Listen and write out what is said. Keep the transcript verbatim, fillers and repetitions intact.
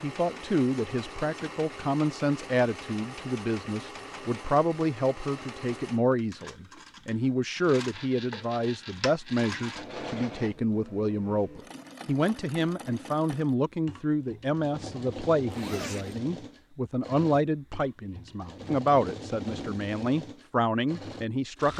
He thought, too, that his practical, common-sense attitude to the business would probably help her to take it more easily, and he was sure that he had advised the best measures to be taken with William Roper. He went to him and found him looking through the M S of the play he was writing with an unlighted pipe in his mouth. "About it," said Mister Manley, frowning, and he struck